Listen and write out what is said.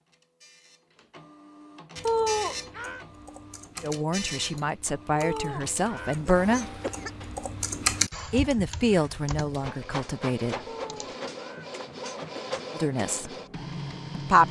They warned her she might set fire to herself and burn up. Even the fields were no longer cultivated. Wilderness. Pop